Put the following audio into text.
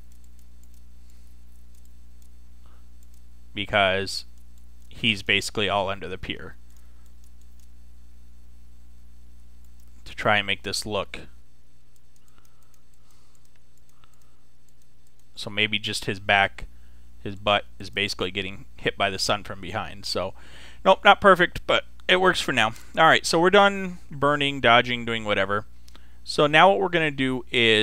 because he's basically all under the pier. To try and make this look. So maybe just his back, his butt is basically getting hit by the sun from behind. So, nope, not perfect, but it works for now. Alright, so we're done burning, dodging, doing whatever. So now what we're going to do is